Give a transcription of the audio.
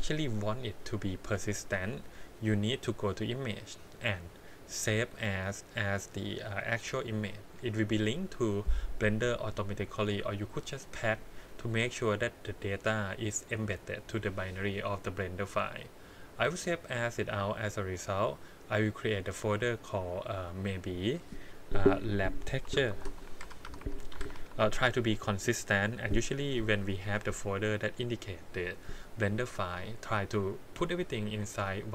actually want it to be persistent, you need to go to image and save as the actual image. It will be linked to Blender automatically, or you could just pack to make sure that the data is embedded to the binary of the Blender file. I will save as it out. As a result, I will create a folder called maybe lab texture. Try to be consistent, and usually when we have the folder that indicate the Blender file, try to put everything inside